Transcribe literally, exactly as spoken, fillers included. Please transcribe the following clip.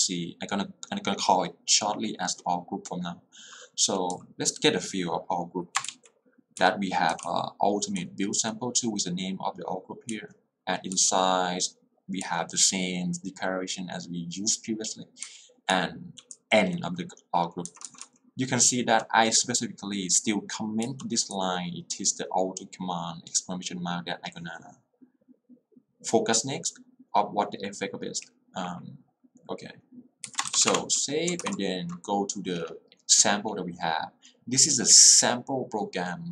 see. I'm gonna I'm gonna call it shortly as all group from now. So let's get a feel of all group. That we have uh, ultimate build sample two with the name of the all group here, and inside we have the same declaration as we used previously, and end of the all group. You can see that I specifically still comment this line. It is the auto command exclamation mark that I'm gonna focus next of what the effect of is. Um, okay, so save and then go to the sample that we have. This is a sample program